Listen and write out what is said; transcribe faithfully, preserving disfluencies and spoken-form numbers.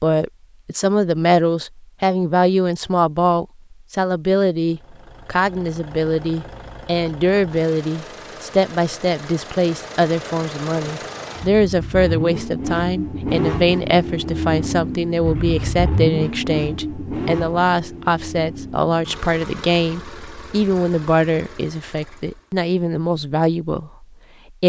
but some of the metals having value in small bulk, salability, cognizability, and durability step by step displaced other forms of money. There is a further waste of time and a vain efforts to find something that will be accepted in exchange, and the loss offsets a large part of the gain, even when the barter is effected. Not even the most valuable.